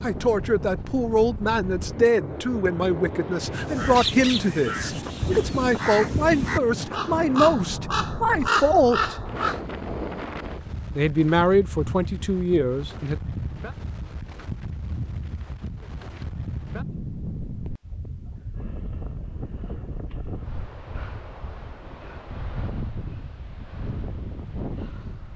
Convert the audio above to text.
I tortured that poor old man that's dead, too, in my wickedness, and brought him to this. It's my fault, mine first, mine most, my fault." They had been married for 22 years and had